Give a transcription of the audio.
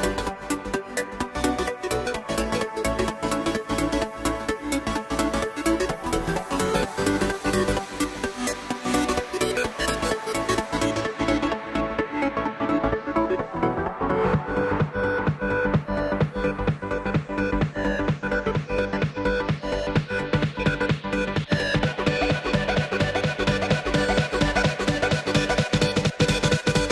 (no speech)